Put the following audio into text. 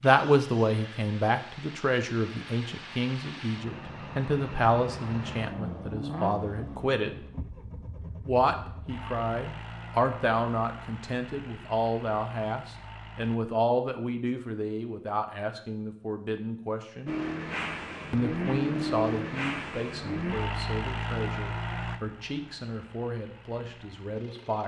That was the way he came back to the treasure of the ancient kings of Egypt and to the palace of enchantment that his father had quitted. "What?" he cried. "Art thou not contented with all thou hast, and with all that we do for thee without asking the forbidden question?" When the queen saw the huge basin full of silver treasure, her cheeks and her forehead flushed as red as fire.